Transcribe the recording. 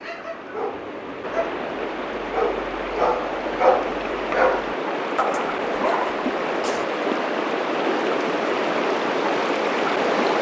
(no speech)